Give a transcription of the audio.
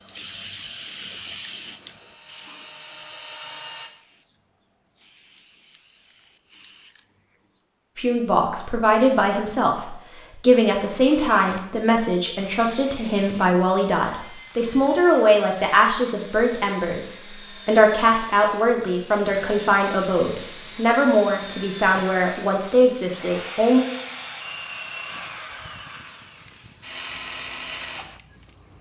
Fume box provided by himself, giving at the same time the message entrusted to him by Wali Dad. They smolder away like the ashes of burnt embers, and are cast outwardly from their confined abode, never more to be found where once they existed. Only